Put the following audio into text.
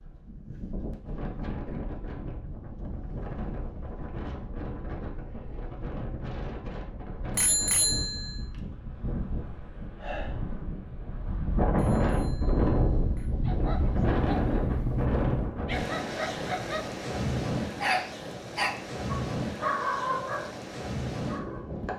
(no speech)